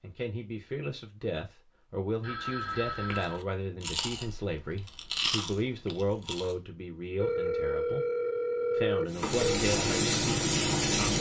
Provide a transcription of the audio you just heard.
And can he be fearless of death, or will he choose death in battle rather than defeat in slavery, if he believes the world below to be real and terrible? Found in the What a Tale I Speak.